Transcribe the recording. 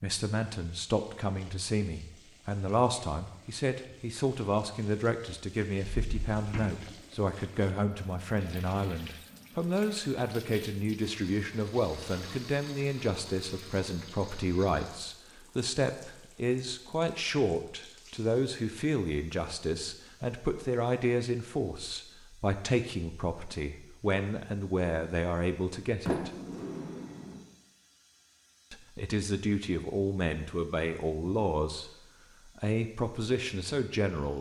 Mr. Manton stopped coming to see me, and the last time, he said he thought of asking the directors to give me a £50 note so I could go home to my friends in Ireland. From those who advocate a new distribution of wealth and condemn the injustice of present property rights, the step is quite short to those who feel the injustice and put their ideas in force by taking property when and where they are able to get it. It is the duty of all men to obey all laws, a proposition so general